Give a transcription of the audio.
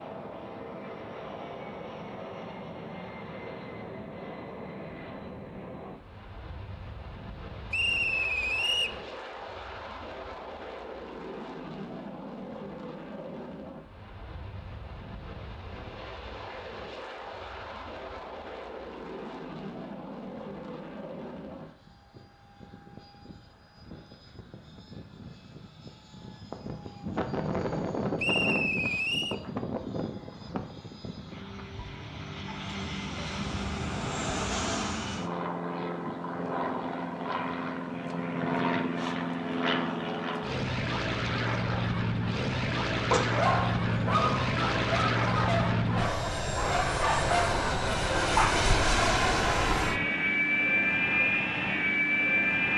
(no speech)